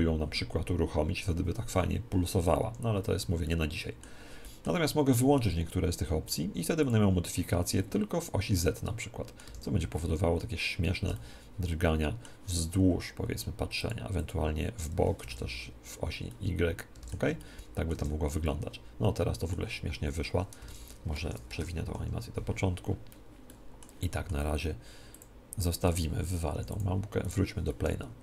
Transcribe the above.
ją na przykład uruchomić, wtedy by tak fajnie pulsowała, no ale to jest, mówię, nie na dzisiaj. Natomiast mogę wyłączyć niektóre z tych opcji i wtedy będę miał modyfikacje tylko w osi Z na przykład, co będzie powodowało takie śmieszne drgania wzdłuż, powiedzmy, patrzenia, ewentualnie w bok, czy też w osi Y, ok? Tak by to mogło wyglądać. No teraz to w ogóle śmiesznie wyszła. Może przewinę tą animację do początku i tak na razie zostawimy, wywalę tą małpkę, wróćmy do plane'a.